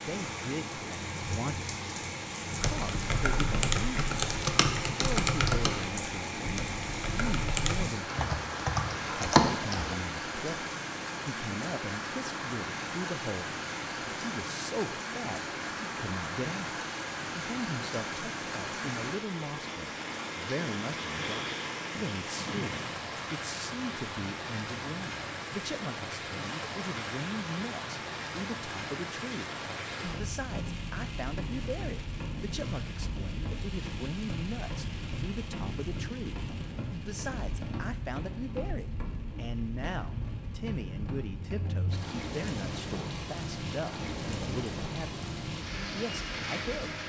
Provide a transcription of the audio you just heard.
They did want it because they didn't need it. More people are missing more than half had taken advantage. Well, he came up and his foot through the hole, but he was so fat he could not get out. He found himself tucked up in a little moss bank, very much in the dark. When he stood, it seemed to be underground. The chipmunk explained it had rained nuts through the top of the tree. Besides, I found a few berries. The chipmunk explained it had rained nuts through the top of the tree. Besides, I found a few berries. And now Timmy and Goody Tiptoes keep their nut store fastened up in a little cabin. Yes, I could.